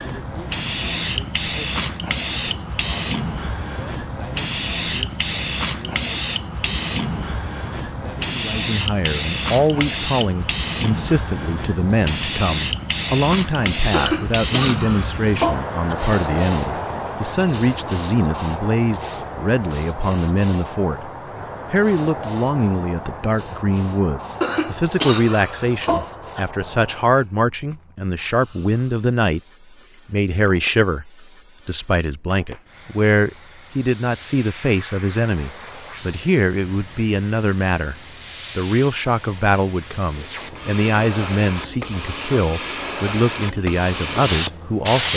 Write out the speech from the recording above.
Rising higher and always calling insistently to the men to come. A long time passed without any demonstration on the part of the enemy. The sun reached the zenith and blazed redly upon the men in the fort. Harry looked longingly at the dark green woods. The physical relaxation, after such hard marching and the sharp wind of the night, made Harry shiver, despite his blanket, where he did not see the face of his enemy. But here it would be another matter. The real shock of battle would come, and the eyes of men seeking to kill would look into the eyes of others who also